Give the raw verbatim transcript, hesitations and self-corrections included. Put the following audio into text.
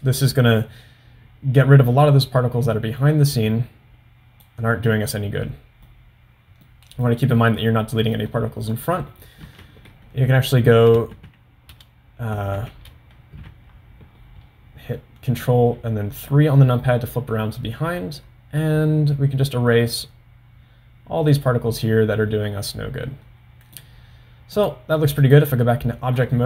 This is going to get rid of a lot of those particles that are behind the scene and aren't doing us any good. You want to keep in mind that you're not deleting any particles in front. You can actually go uh, hit Control and then three on the numpad to flip around to behind, and we can just erase all these particles here that are doing us no good. So that looks pretty good. If I go back into object mode,